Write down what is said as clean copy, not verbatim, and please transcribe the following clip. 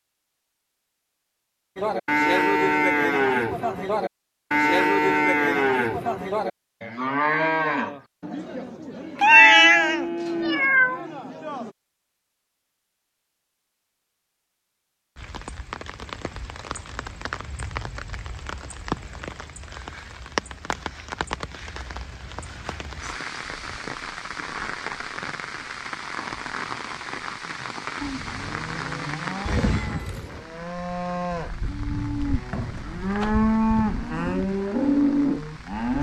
(no speech)